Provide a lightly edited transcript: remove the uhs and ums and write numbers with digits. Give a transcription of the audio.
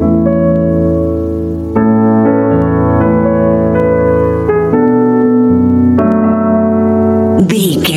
(no speech)